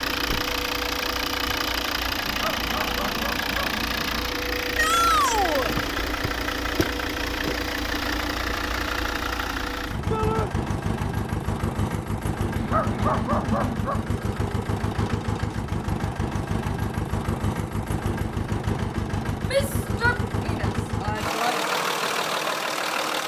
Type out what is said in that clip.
Mr. Penis,